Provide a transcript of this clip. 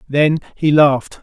Then he laughed.